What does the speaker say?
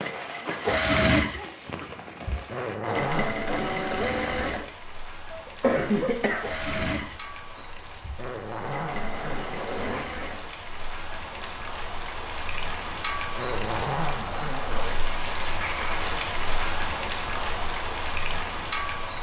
(no speech)